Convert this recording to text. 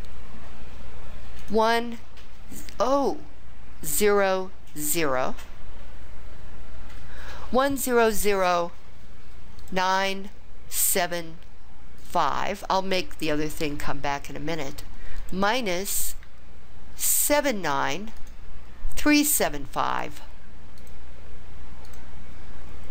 1000. $100,975. I'll make the other thing come back in a minute. Minus 79375.